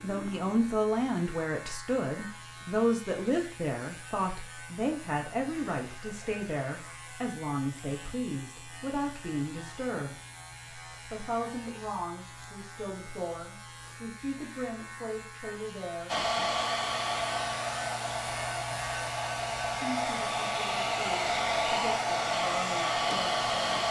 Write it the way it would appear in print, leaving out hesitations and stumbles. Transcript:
Though he owned the land where it stood, those that lived there thought they had every right to stay there as long as they pleased, without being disturbed. The thousands of wrongs we still deplore. We see the grim slave trader there.